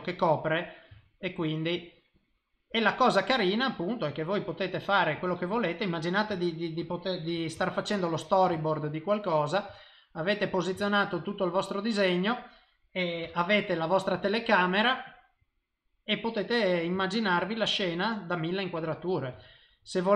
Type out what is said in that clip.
che copre, e quindi... E la cosa carina appunto è che voi potete fare quello che volete. Immaginate di star facendo lo storyboard di qualcosa, avete posizionato tutto il vostro disegno e avete la vostra telecamera e potete immaginarvi la scena da 1000 inquadrature. Se volete